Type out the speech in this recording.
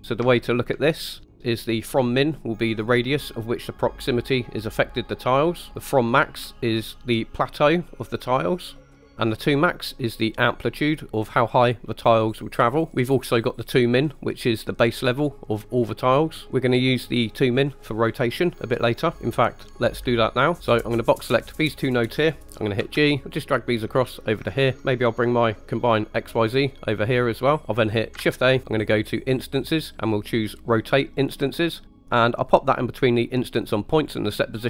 So the way to look at this is the from min will be the radius of which the proximity is affected the tiles, the from max is the plateau of the tiles, and the to max is the amplitude of how high the tiles will travel. We've also got the to min, which is the base level of all the tiles. We're going to use the to min for rotation a bit later. In fact, let's do that now. So I'm going to box select these two nodes here. I'm going to hit G, I'll just drag these across over to here. Maybe I'll bring my combine XYZ over here as well. I'll then hit Shift A, I'm going to go to instances and we'll choose rotate instances. And I'll pop that in between the instance on points and the set position